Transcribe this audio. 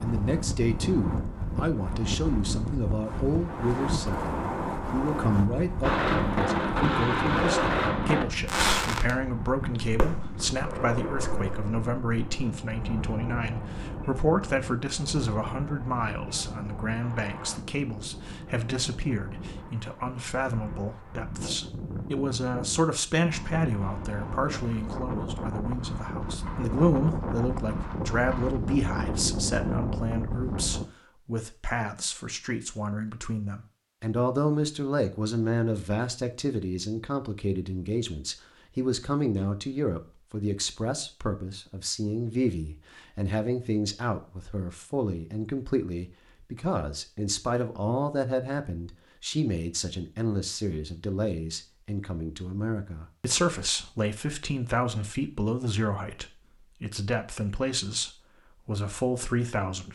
And the next day too, I want to show you something of our old River 7. We will come right up to the present and go through history. Cable ships, repairing a broken cable, snapped by the earthquake of November 18, 1929, report that for distances of 100 miles on the Grand Banks, the cables have disappeared into unfathomable depths. It was a sort of Spanish patio out there, partially enclosed by the wings of the house. In the gloom, they looked like drab little beehives set in unplanned groups, with paths for streets wandering between them. And although Mr. Lake was a man of vast activities and complicated engagements, he was coming now to Europe for the express purpose of seeing Vivi and having things out with her fully and completely, because, in spite of all that had happened, she made such an endless series of delays in coming to America. Its surface lay 15,000 feet below the zero height. Its depth, in places, was a full 3,000.